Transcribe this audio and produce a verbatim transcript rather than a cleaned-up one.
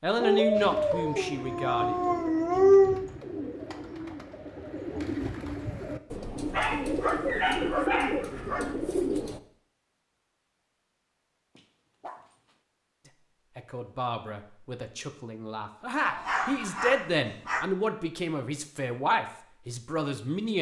Eleanor knew not whom she regarded. Echoed Barbara with a chuckling laugh. Aha! He is dead then! And what became of his fair wife, his brother's minion?